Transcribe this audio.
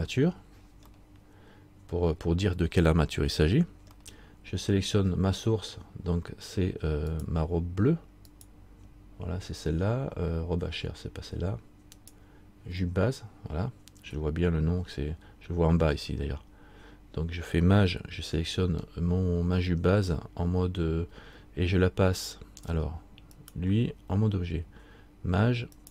pour dire de quelle armature il s'agit. Je sélectionne ma source, donc c'est ma robe bleue. Voilà, c'est celle-là. Robe à chair, c'est pas celle-là. Jupe base, voilà. Je vois bien le nom, je le vois en bas ici d'ailleurs. Donc je fais mage, je sélectionne ma jupe base en mode et je la passe. Alors lui en mode objet. Mage,